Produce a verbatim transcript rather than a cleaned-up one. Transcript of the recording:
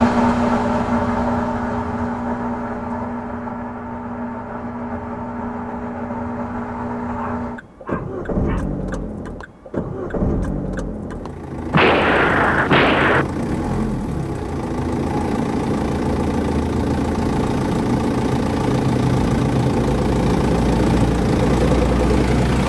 (no speech)